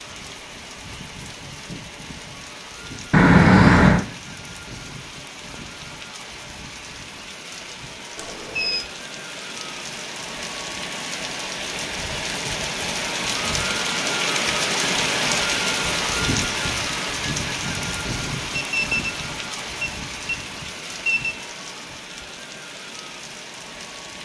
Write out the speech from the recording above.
(no speech)